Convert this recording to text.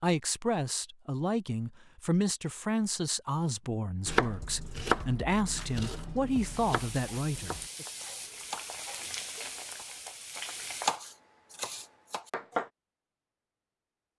I expressed a liking for Mr. Francis Osborne's works and asked him what he thought of that writer.